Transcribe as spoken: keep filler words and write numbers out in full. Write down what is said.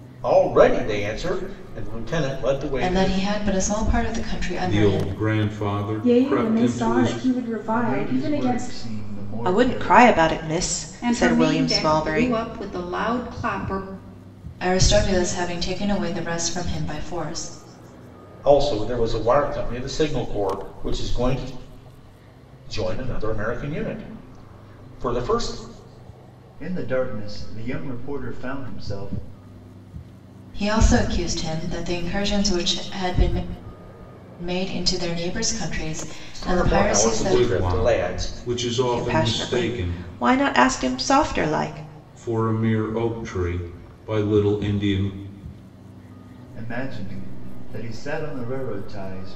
All ready, they answered, and the lieutenant led the way. And that he had but a small part of the country under him. The old grandfather Yea, when they saw that he would revive even against... I wouldn't cry about it, miss, and said William Smallbury. Grew up with a loud clapper. Aristobulus having taken away the rest from him by force. Also, there was a wire company of the Signal Corps, which is going to join another American unit. For the first... In the darkness, the young reporter found himself. He also accused him that the incursions which had been made into their neighbors' countries and the piracies that the lads, which is often mistaken. Why not ask him softer like? For a mere oak tree by little Indian. Imagining that he sat on the railroad ties